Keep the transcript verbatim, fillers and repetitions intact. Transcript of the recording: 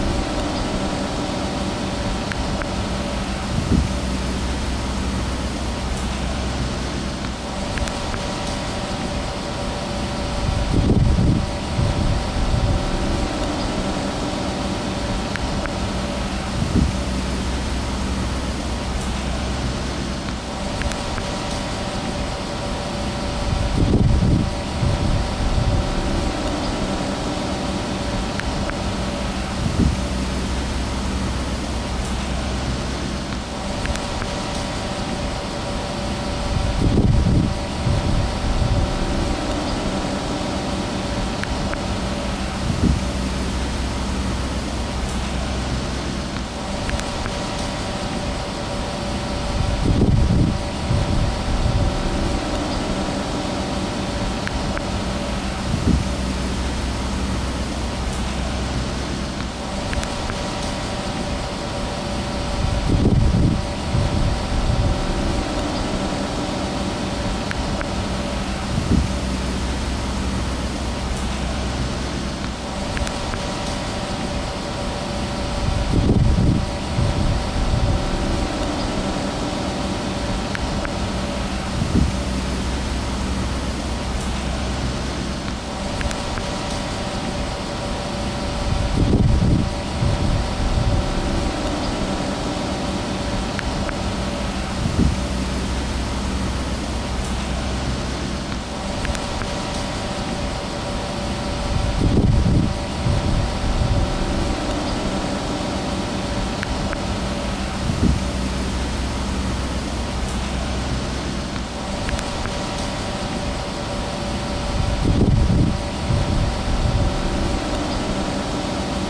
(no speech)